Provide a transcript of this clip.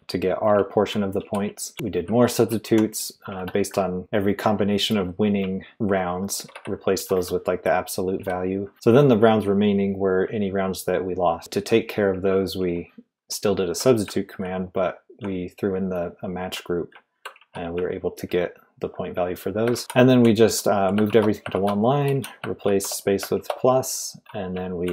to get our portion of the points. We did more substitutes based on every combination of winning rounds, replaced those with like the absolute value. So then the rounds remaining were any rounds that we lost. To take care of those, we still did a substitute command, but we threw in a match group and we were able to get the point value for those. And then we just moved everything to one line, replaced space with plus, and then we